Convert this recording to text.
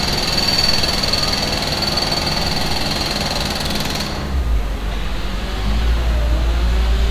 (no speech)